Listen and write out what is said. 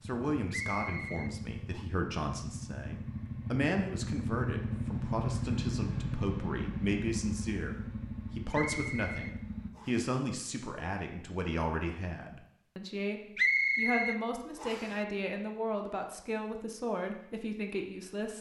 Sir William Scott informs me that he heard Johnson say, "A man who is converted from Protestantism to Popery may be sincere. He parts with nothing. He is only superadding to what he already had." You have the most mistaken idea in the world about skill with the sword if you think it useless.